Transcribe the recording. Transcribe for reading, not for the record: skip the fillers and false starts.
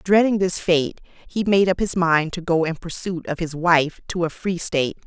Dreading this fate, he made up his mind to go in pursuit of his wife to a free state.